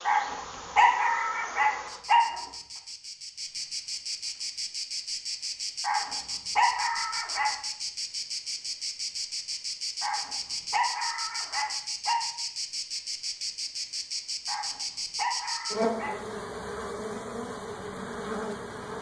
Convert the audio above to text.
(no speech)